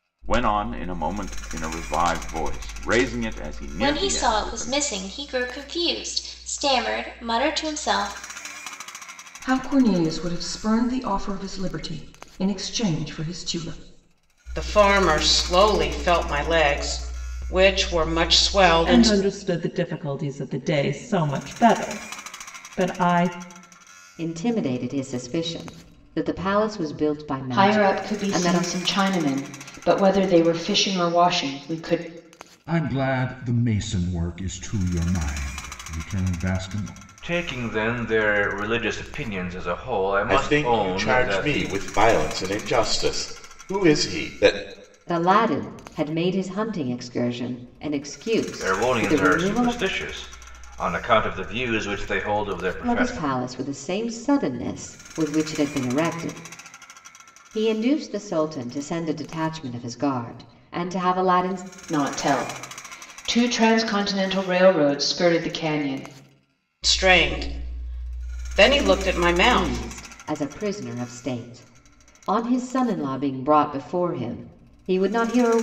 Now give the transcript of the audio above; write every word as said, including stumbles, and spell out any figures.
went on in a moment in a revived voice, raising it as he neared When he saw it was missing, he grew confused, stammered, muttered to himself, how Cornelius would have spurned the offer of his liberty in exchange for his tulip. The farmer slowly felt my legs, which were much swelled, and, and understood the difficulties of the day so much better. But I intimidated his suspicion that the palace was built by magic. Higher up could be seen some Chinamen, but whether they were fishing or washing, we could... I'm glad the mason work is to your mind, returned Baskin. Taking, then, their religious opinions as a whole, I must I think own you charge that me with violence and injustice. Who is he that... Aladdin had made his hunting excursion an excuse. Erewhonians are superstitious, on account of the views which they hold of their profession. His palace with the same suddenness with which it had been erected. He induced the Sultan to send a detachment of his guard, and to have Aladdin not tell. Two transcontinental railroads skirted the canyon. Strained. Then he looked at my mouth. As a prisoner of state. On his son-in-law being brought before him, he would not hear a